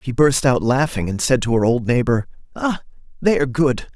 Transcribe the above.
He burst out laughing and said to her old neighbor, "Ah, they are good.